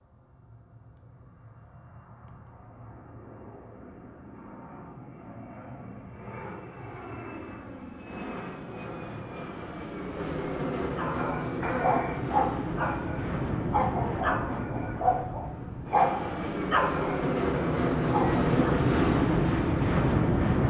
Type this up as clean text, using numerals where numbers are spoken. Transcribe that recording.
(no speech)